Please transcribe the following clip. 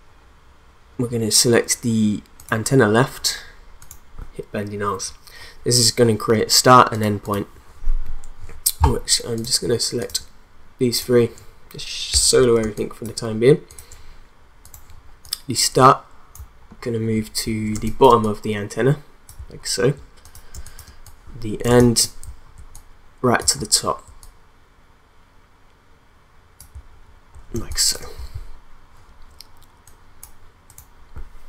we're going to select the antenna left, hit bendy nose. This is going to create a start and end point, which I'm just going to select these three, just solo everything for the time being. The start, going to move to the bottom of the antenna, like so. The end, right to the top, like so.